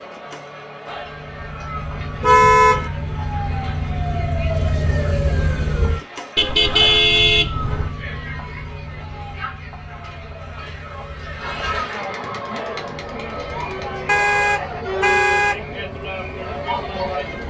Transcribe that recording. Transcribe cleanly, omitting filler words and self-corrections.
(no speech)